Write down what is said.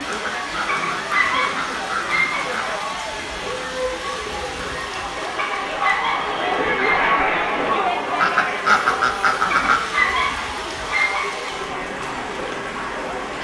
(no speech)